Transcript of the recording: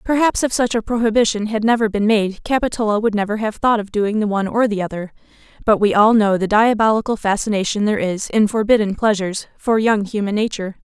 Perhaps if such a prohibition had never been made, Capitola would never have thought of doing the one or the other. But we all know the diabolical fascination there is in forbidden pleasures for young human nature.